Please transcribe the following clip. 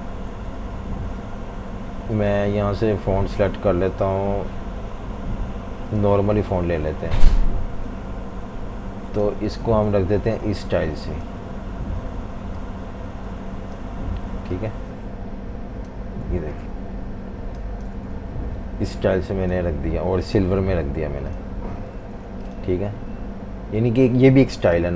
मैं यहाँ से फ़ॉन्ट सेलेक्ट कर लेता हूँ, नॉर्मली फ़ॉन्ट ले लेते हैं। तो इसको हम रख देते हैं इस स्टाइल से, ठीक है। ये देखिए इस स्टाइल से मैंने रख दिया और सिल्वर में रख दिया मैंने, ठीक है। यानी कि ये भी एक स्टाइल है।